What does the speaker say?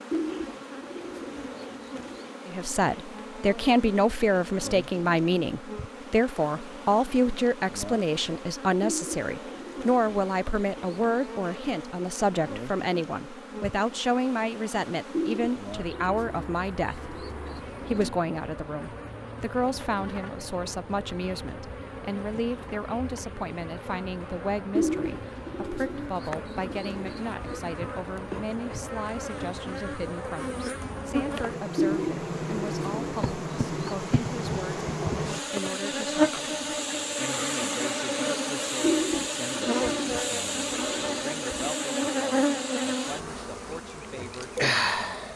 I have said, there can be no fear of mistaking my meaning. Therefore, all future explanation is unnecessary, nor will I permit a word or a hint on the subject from anyone, without showing my resentment even to the hour of my death. He was going out of the room. The girls found him a source of much amusement, and relieved their own disappointment at finding the Wegg mystery a pricked bubble by getting McNutt excited over many sly suggestions of hidden crimes. Sanford observed him, and was all humbleness, both in his words and looks, in order to start.